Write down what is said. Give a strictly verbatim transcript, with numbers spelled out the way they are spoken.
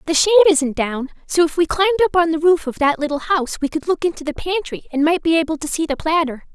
The shade isn't down, so if we climbed up on the roof of that little house, we could look into the pantry and might be able to see the platter.